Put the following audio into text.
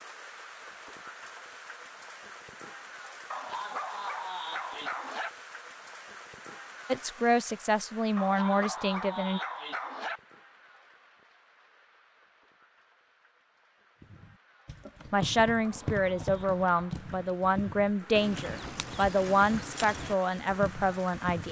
Its grow successfully more and more distinctive and my shuddering spirit is overwhelmed by the one grim danger, by the one spectral and ever-prevalent idea.